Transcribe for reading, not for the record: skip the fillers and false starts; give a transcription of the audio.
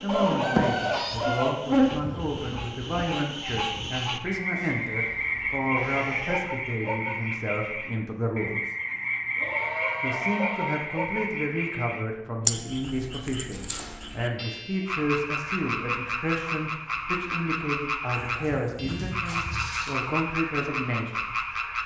Anonymously, the door would swing open with a violent jerk, and the prisoner entered, or rather precipitated himself, into the room. He seemed to have completely recovered from his indisposition, and his features assumed an expression which indicated either careless indifference or concrete resignation.